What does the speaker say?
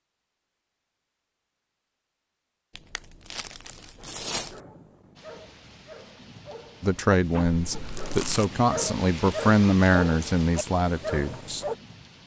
The trade winds that so constantly befriend the mariners in these latitudes.